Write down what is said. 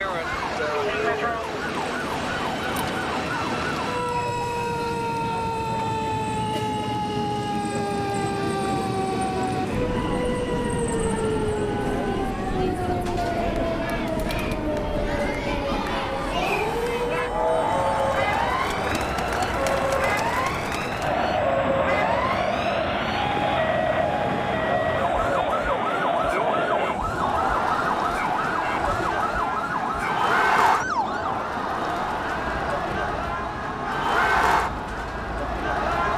(no speech)